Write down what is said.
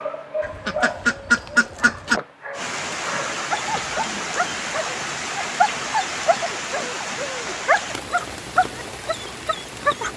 (no speech)